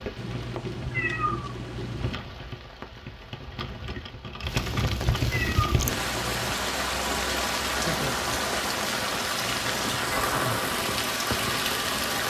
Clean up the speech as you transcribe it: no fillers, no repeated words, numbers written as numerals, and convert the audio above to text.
(no speech)